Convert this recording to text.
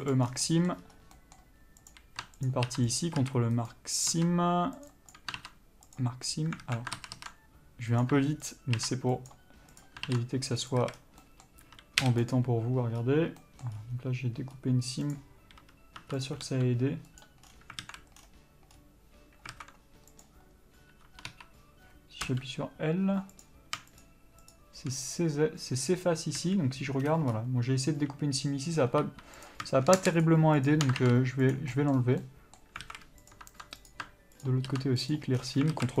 marksim. Une partie ici contre le marksim. Alors, je vais un peu vite, mais c'est pour éviter que ça soit embêtant pour vous à regarder. Voilà, donc là, j'ai découpé une sim. Pas sûr que ça a aidé. Si j'appuie sur L, c'est CFace ici. Donc si je regarde, voilà. Bon, j'ai essayé de découper une sim ici, ça n'a pas terriblement aidé, donc je vais l'enlever. De l'autre côté aussi, clear sim, CTRL